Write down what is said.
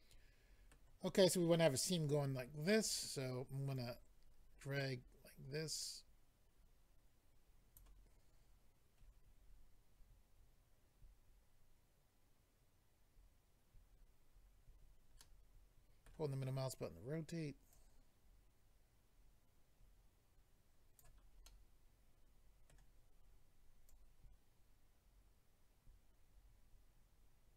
Okay, so we want to have a seam going like this, so I'm going to drag like this. Hold the middle mouse button to rotate.